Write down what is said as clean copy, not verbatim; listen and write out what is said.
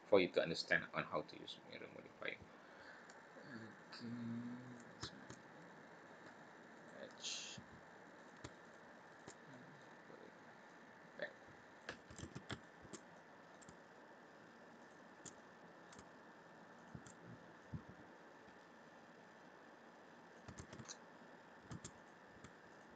for you to understand on how to use mirror modifier.